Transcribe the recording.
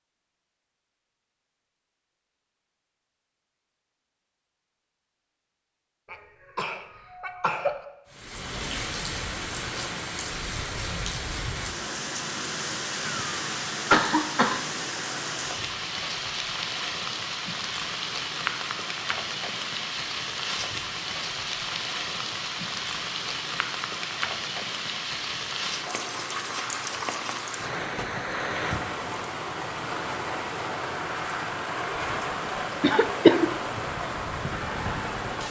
(no speech)